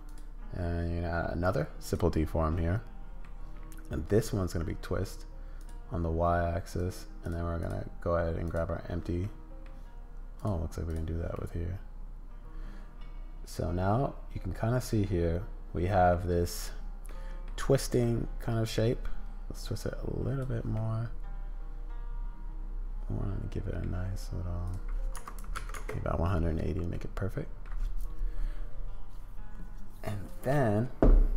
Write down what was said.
And you're gonna add another simple deform here. And this one's gonna be twist on the y-axis. And then we're gonna go ahead and grab our empty. Oh, looks like we didn't do that with here. So now you can kind of see here, we have this twisting kind of shape. Let's twist it a little bit more. I want to give it a nice little, maybe about 180 to make it perfect. And then